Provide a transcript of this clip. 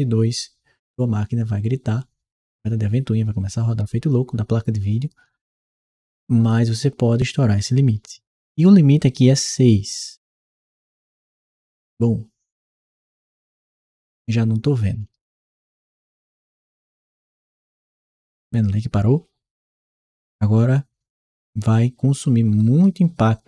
2, sua máquina vai gritar, a ventoinha vai começar a rodar feito louco da placa de vídeo, mas você pode estourar esse limite. E o limite aqui é 6. Bom, já não estou vendo. Vendo ali que parou? Agora vai consumir muito impacto